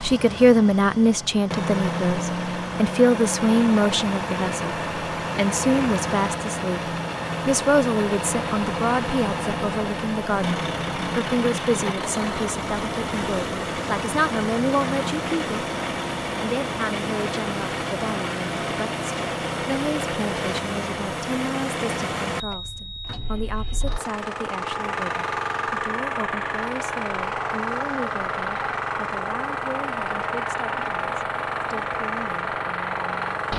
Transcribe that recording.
She could hear the monotonous chant of the Negroes and feel the swaying motion of the vessel, and soon was fast asleep. Miss Rosalie would sit on the broad piazza overlooking the garden, her fingers busy with some piece of delicate embroidery. Like it's not her, Mammy won't let you keep it. And Aunt Connie hurried John up to the dining room at the breakfast table. The Hayes plantation was about 10 miles distant from Charleston, on the opposite side of the Ashley River. The door opened very slowly, and the little Negro girl, with her round, curly head and big startled eyes, stood peering in.